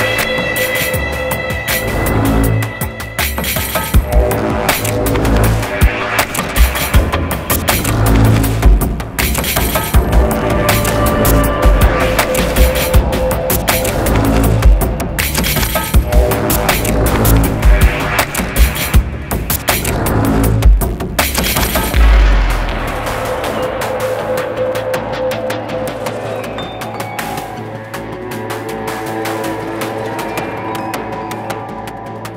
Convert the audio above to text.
(no speech)